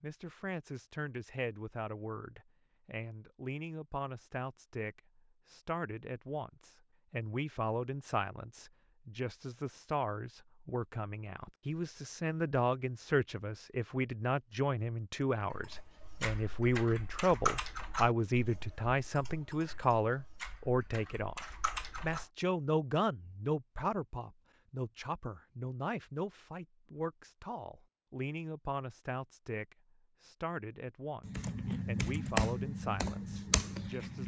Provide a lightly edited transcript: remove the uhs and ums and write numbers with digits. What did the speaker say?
Mr. Francis turned his head without a word, and, leaning upon a stout stick, started at once, and we followed in silence, just as the stars were coming out. He was to send the dog in search of us if we did not join him in 2 hours, and if we were in trouble I was either to tie something to his collar or take it off. "Mass Joe no gun, no powder pop, no chopper, no knife, no fight works tall," leaning upon a stout stick, started at once, and we followed in silence, just as